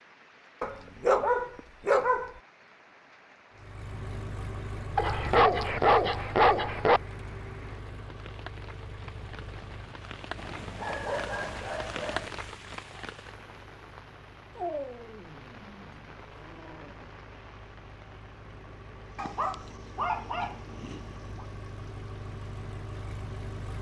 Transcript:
(no speech)